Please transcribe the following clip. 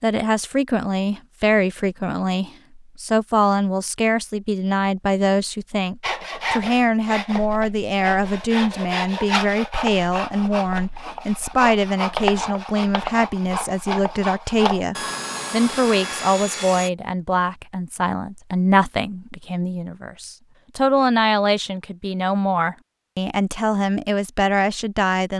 that it has frequently, very frequently, so fallen will scarcely be denied by those who think. Treherne had more the air of a doomed man, being very pale and worn, in spite of an occasional gleam of happiness as he looked at Octavia. Then for weeks all was void and black and silent, and nothing became the universe. Total annihilation could be no more. And tell him it was better I should die than